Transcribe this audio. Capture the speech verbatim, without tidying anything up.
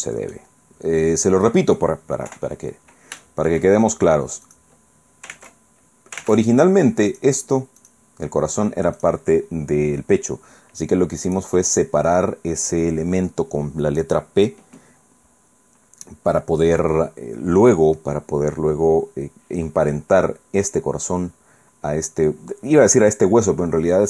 se debe. Eh, se lo repito para, para, para, que, para que quedemos claros. Originalmente esto, el corazón, era parte del pecho. Así que lo que hicimos fue separar ese elemento con la letra P para poder eh, luego, para poder luego eh, emparentar este corazón a este, iba a decir a este hueso, pero en realidad es